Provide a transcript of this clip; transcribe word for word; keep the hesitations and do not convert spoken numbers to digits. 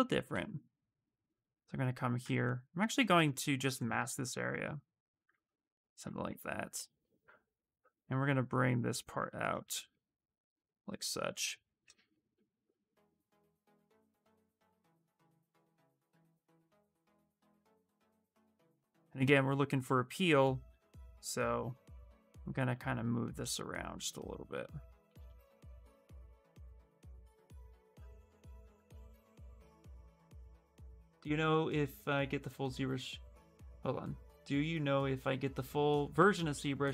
different. So I'm going to come here. I'm actually going to just mask this area. Something like that. And we're going to bring this part out like such. And again, we're looking for appeal. So I'm going to kind of move this around just a little bit. Do you know if I get the full ZBrush? Hold on. Do you know if I get the full version of ZBrush